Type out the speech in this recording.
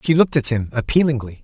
He looked at him appealingly.